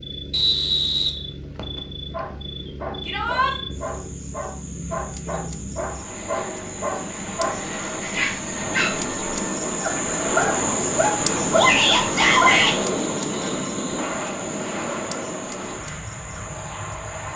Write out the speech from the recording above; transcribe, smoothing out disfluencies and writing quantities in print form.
Get off! What are you doing?